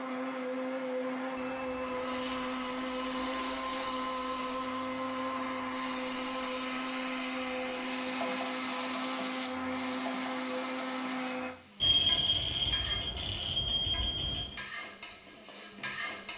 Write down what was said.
(no speech)